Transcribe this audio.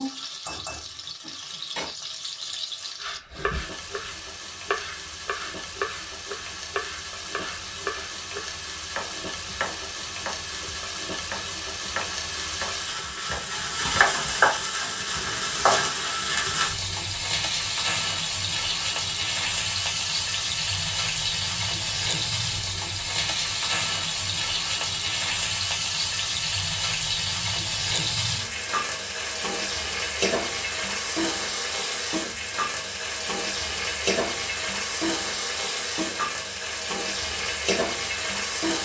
(no speech)